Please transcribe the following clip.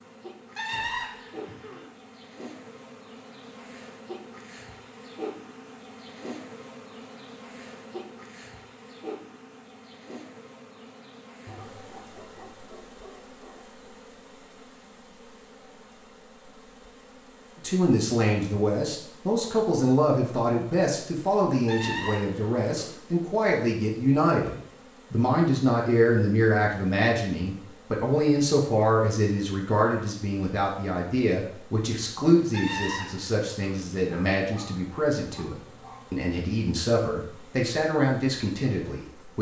To in this land of the West, most couples in love have thought it best to follow the ancient way of the rest and quietly get united. The mind does not err in the mere act of imagining, but only insofar as it is regarded as being without the idea, which excludes the existence of such things as it imagines to be present to it. And at Eden's supper, they sat around discontentedly,